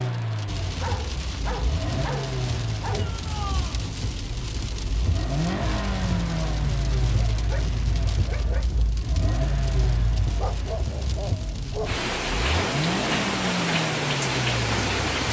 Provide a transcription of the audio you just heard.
(no speech)